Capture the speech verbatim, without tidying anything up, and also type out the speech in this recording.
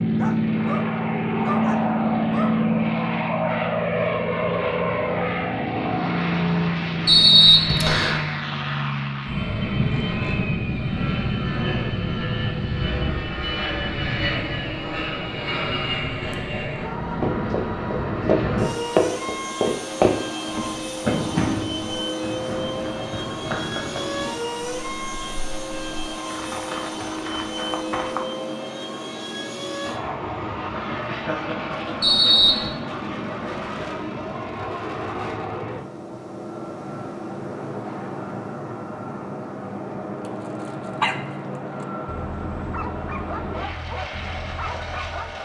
(no speech)